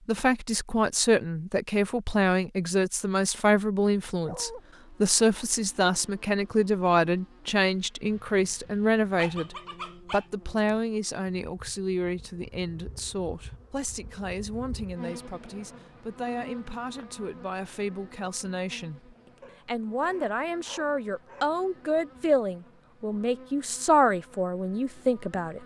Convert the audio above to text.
The fact is quite certain that careful ploughing exerts the most favourable influence. The surface is thus mechanically divided, changed, increased and renovated, but the ploughing is only auxiliary to the end sought. Plastic clay is wanting in these properties, but they are imparted to it by a feeble calcination. And one that I am sure your own good feeling will make you sorry for when you think about it.